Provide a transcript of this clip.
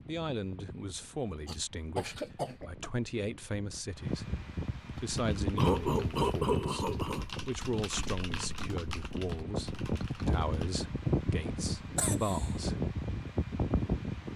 The island was formerly distinguished by 28 famous cities, besides innumerable forts, which were all strongly secured with walls, towers, gates, and bars.